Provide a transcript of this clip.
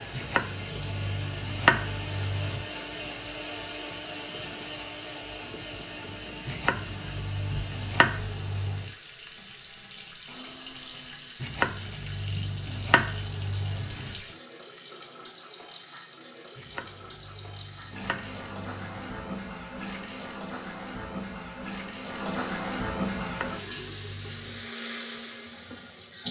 (no speech)